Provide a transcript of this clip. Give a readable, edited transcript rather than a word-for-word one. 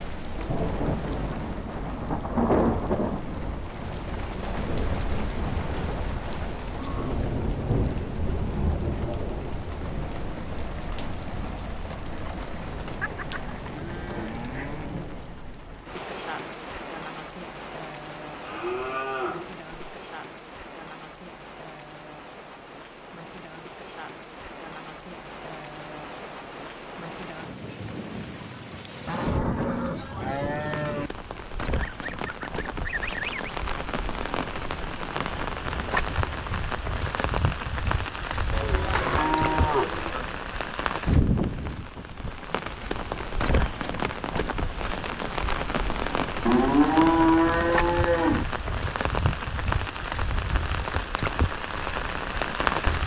(no speech)